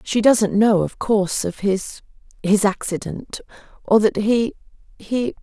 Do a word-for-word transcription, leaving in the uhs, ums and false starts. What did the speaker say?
She doesn't know, of course, of his... his accident, or that he... he...